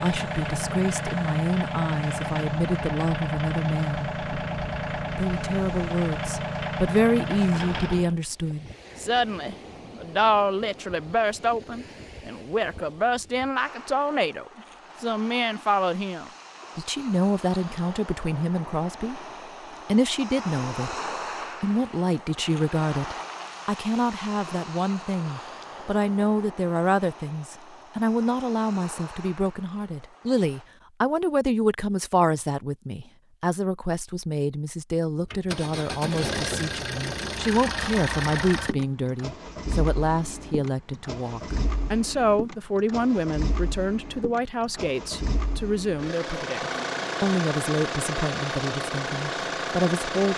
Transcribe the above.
I should be disgraced in my own eyes if I admitted the love of another man. They were terrible words, but very easy to be understood. Suddenly, the door literally burst open, and Whitaker burst in like a tornado. Some men followed him. Did she know of that encounter between him and Crosby? And if she did know of it, in what light did she regard it? I cannot have that one thing, but I know that there are other things, and I will not allow myself to be broken-hearted. Lily, I wonder whether you would come as far as that with me. As the request was made, Mrs. Dale looked at her daughter almost beseechingly. She won't care for my boots being dirty. So at last he elected to walk. And so the 41 women returned to the White House gates to resume their picketing. Only of his late disappointment that he was thinking, but of his whole